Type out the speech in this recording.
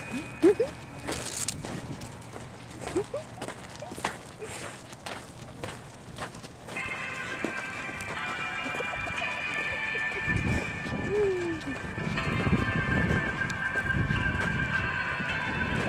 (no speech)